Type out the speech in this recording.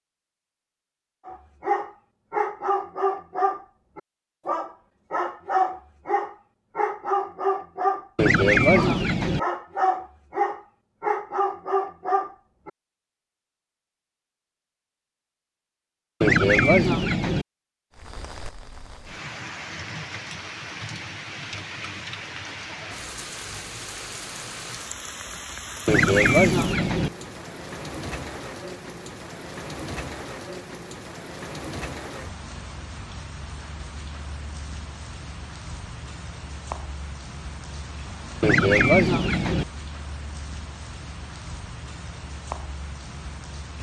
(no speech)